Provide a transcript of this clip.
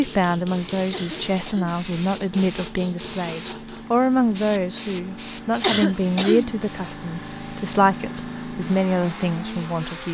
be found among those whose chests and arms will not admit of being displayed, or among those who, not having been reared to the custom, dislike it, with many other things from want of use.